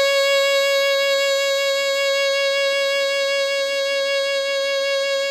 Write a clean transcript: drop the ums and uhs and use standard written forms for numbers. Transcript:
(no speech)